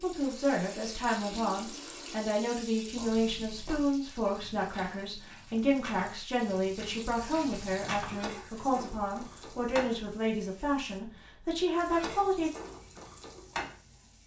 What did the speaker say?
To observe, as time went on, and I noted the accumulation of spoons, forks, nutcrackers, and gimcracks generally that she brought home with her after her calls upon, or dinners with ladies of fashion, that she had that quality